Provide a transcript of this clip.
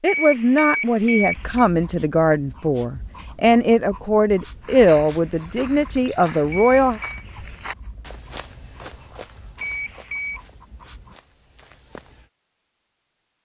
It was not what he had come into the garden for, and it accorded ill with the dignity of the royal.